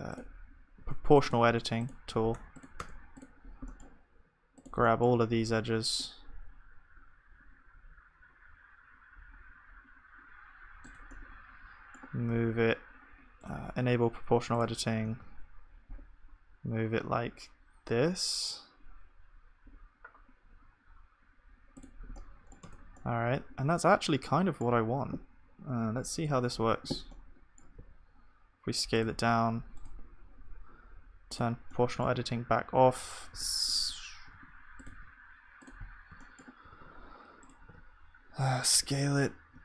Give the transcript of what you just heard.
proportional editing tool. Grab all of these edges. Move it. Enable proportional editing. Move it like this. Alright, and that's actually kind of what I want. Let's see how this works. If we scale it down, turn proportional editing back off. Scale it